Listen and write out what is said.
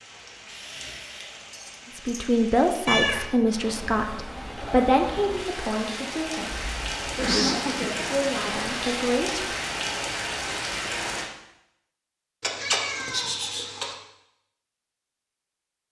Between Bill Sikes and Mr. Scott, but then came to the point of decision. The shot of the true ladder, the great.